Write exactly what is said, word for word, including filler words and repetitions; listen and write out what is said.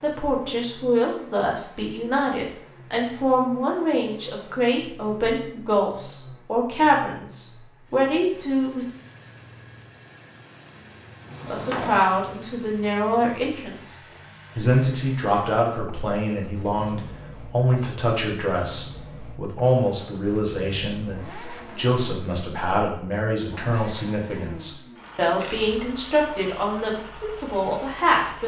The porches will thus be united, and form one range of great open gulfs, or caverns, ready to receive the of the crowd into the narrower entrance. His entity dropped out of her plane, and he longed only to touch her dress, with almost the realization that Joseph must have had of Mary's eternal significance. Being constructed on the principle of a hat